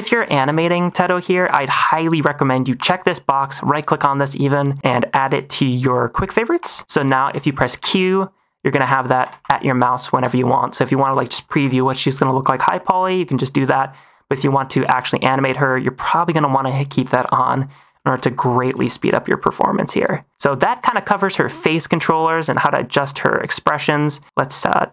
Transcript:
If you're animating Teto here, I'd highly recommend you check this box, right-click on this even, and add it to your quick favorites. So now if you press Q, you're going to have that at your mouse whenever you want. So if you want to like just preview what she's going to look like high poly, you can just do that. But if you want to actually animate her, you're probably going to want to keep that on in order to greatly speed up your performance here. So that kind of covers her face controllers and how to adjust her expressions. Let's